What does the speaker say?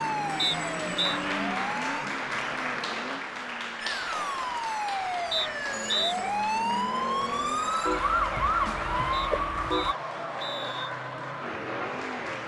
(no speech)